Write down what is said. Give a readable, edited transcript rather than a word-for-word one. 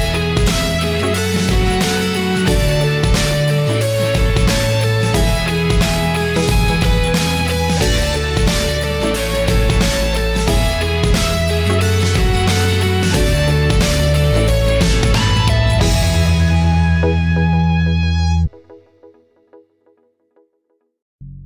(no speech)